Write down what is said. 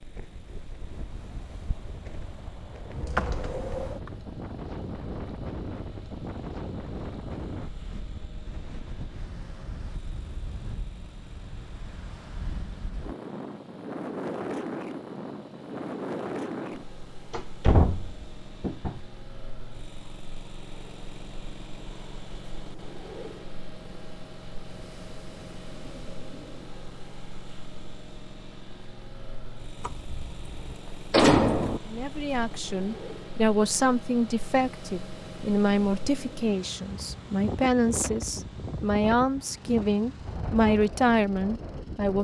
In every action, there was something defective in my mortifications, my penances, my almsgiving, my retirement. I was